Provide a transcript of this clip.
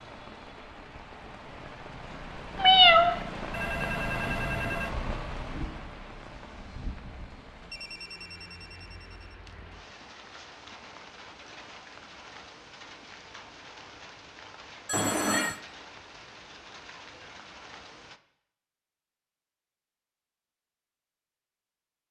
(no speech)